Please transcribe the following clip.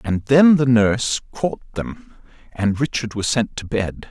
And then the nurse caught them, and Richard was sent to bed.